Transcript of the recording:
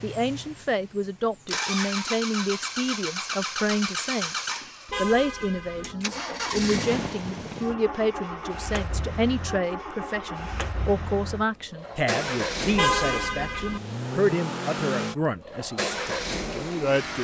The ancient faith was adopted in maintaining the expedience of praying to saints. The late innovations, in rejecting the peculiar patronage of saints to any trade, profession, or course of action. Tad, with keen satisfaction, heard him utter a grunt as he spoke.